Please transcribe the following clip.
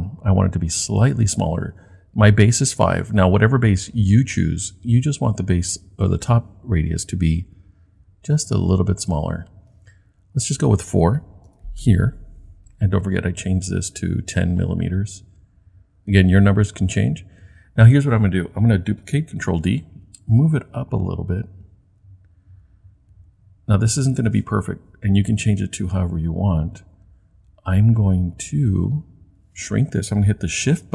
I want it to be slightly smaller. My base is 5. Now, whatever base you choose, you just want the base or the top radius to be just a little bit smaller. Let's just go with 4 here. And don't forget, I changed this to 10 millimeters. Again, your numbers can change. Now, here's what I'm going to do. I'm going to duplicate, Control D, move it up a little bit. Now, this isn't going to be perfect, and you can change it to however you want. I'm going to shrink this. I'm going to hit the Shift